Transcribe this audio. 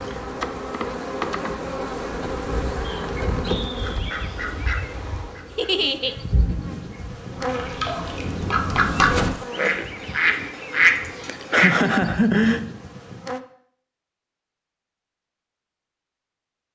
(no speech)